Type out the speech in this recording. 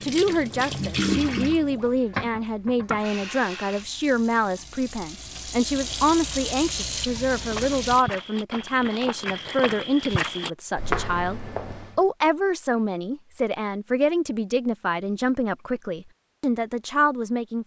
To do her justice, she really believed Anne had made Diana drunk out of sheer malice prepense, and she was honestly anxious to preserve her little daughter from the contamination of further intimacy with such a child. "Oh, ever so many," said Anne, forgetting to be dignified and jumping up quickly, "that the child was making